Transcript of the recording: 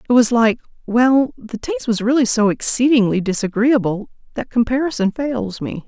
It was like, well, the taste was really so exceedingly disagreeable that comparison fails me.